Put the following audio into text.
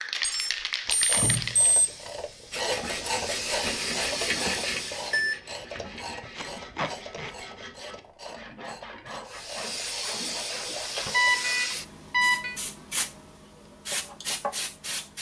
(no speech)